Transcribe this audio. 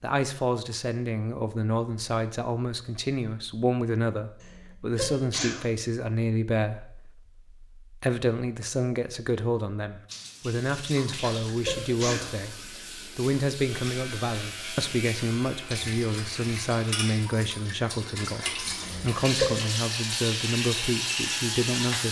The ice falls descending over the northern sides are almost continuous, one with another, but the southern steep faces are nearly bare. Evidently the sun gets a good hold on them. With an afternoon to follow, we should do well today. The wind has been coming up the valley. Must be getting a much better view of the southern side of the main glacier than Shackleton got, and consequently have observed a number of peaks which we did not notice